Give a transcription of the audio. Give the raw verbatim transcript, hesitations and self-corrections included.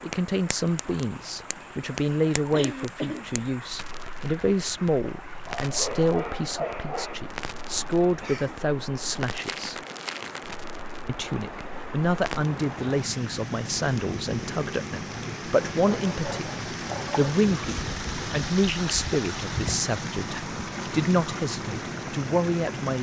It contains some beans, which have been laid away for future use, and a very small and stale piece of pig's cheek, scored with a thousand slashes. A tunic, another undid the lacings of my sandals and tugged at them, but one in particular, the wing-people and moving spirit of this savage attack, did not hesitate to worry at my